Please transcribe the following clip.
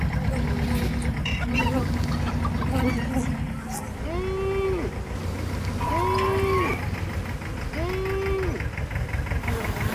(no speech)